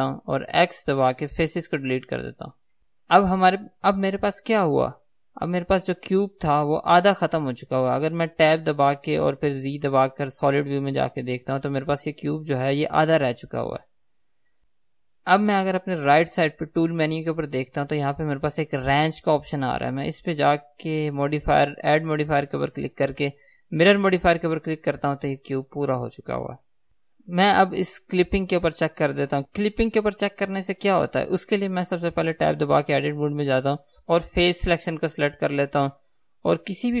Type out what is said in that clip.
और X दबा के फेसेस को डिलीट कर देता हूँ। अब मेरे पास क्या हुआ, अब मेरे पास जो क्यूब था वो आधा खत्म हो चुका हुआ। अगर मैं टैब दबा के और फिर Z दबा कर सॉलिड व्यू में जाके देखता हूँ तो मेरे पास ये क्यूब जो है ये आधा रह चुका हुआ है। अब मैं अगर अपने राइट साइड पे टूल मेन्यू के ऊपर देखता हूँ तो यहाँ पे मेरे पास एक रेंज का ऑप्शन आ रहा है। मैं इस पे जाके मॉडिफायर, ऐड मॉडिफायर के ऊपर क्लिक करके मिरर मॉडिफायर के ऊपर क्लिक करता हूँ तो ये क्यूब पूरा हो चुका हुआ है। मैं अब इस क्लिपिंग के ऊपर चेक कर देता हूँ। क्लिपिंग के ऊपर चेक करने से क्या होता है, उसके लिए मैं सबसे पहले टैब दबा के एडिट मोड में जाता हूँ और फेस सिलेक्शन को सिलेक्ट कर लेता हूँ और किसी भी